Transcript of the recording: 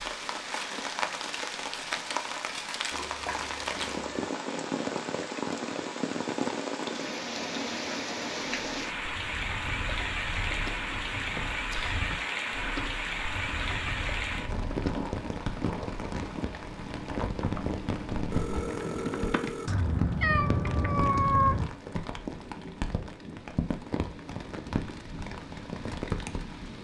(no speech)